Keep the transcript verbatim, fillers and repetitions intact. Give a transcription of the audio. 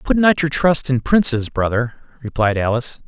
"Put not your trust in princes, brother," replied Alice.